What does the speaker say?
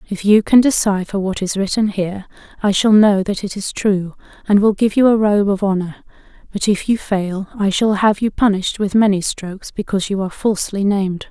If you can decipher what is written here, I shall know that it is true, and will give you a robe of honor. But if you fail, I shall have you punished with many strokes, because you are falsely named."